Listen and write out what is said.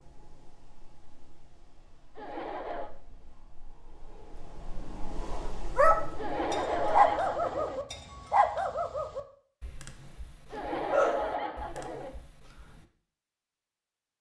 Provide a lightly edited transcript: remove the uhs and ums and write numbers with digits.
(no speech)